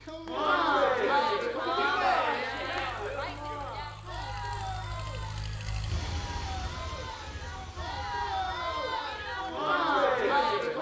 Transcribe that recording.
Come on.